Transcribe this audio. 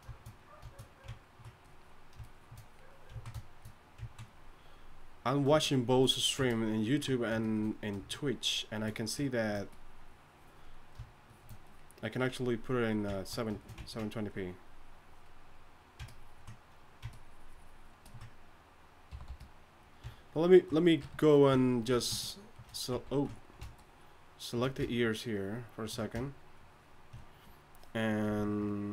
I'm watching both stream in YouTube and in Twitch, and I can see that I can actually put it in 720p. Well, let me go and just select the ears here for a second, and